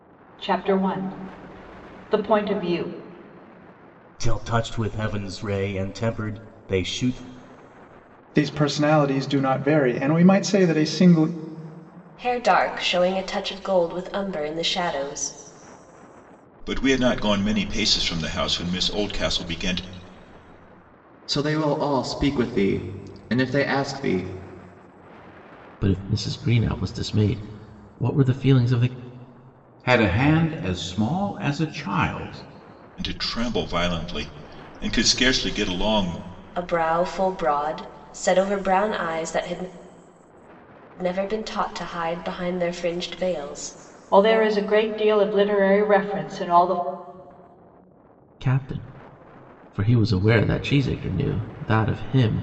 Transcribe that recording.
Chapter 1. The Point of View. Till touched with heaven's ray and tempered, they shoot. These personalities do not vary, and we might say that a single... Hair dark, showing a touch of gold with umber in the shadows. But we had not gone many paces from the house when Miss Oldcastle began to... So they will all speak with thee, and if they ask thee... But if Mrs. Greenout was dismayed, what were the feelings of the... Had a hand as small as a child's, and to tremble violently, and could scarcely get along. A brow full broad, set over brown eyes that had never been taught to hide behind their fringed veils. While there is a great deal of literary reference in all the... Captain, for he was aware that Cheeseacre knew that of him